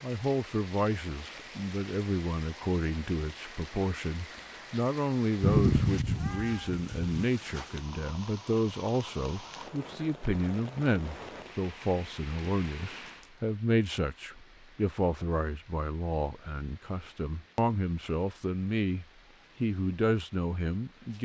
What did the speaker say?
I hold for vices, but every one according to its proportion, not only those which reason and nature condemn, but those also which the opinion of men, though false and erroneous, have made such, if authorized by law and custom. Wrong himself than me, he who does know him,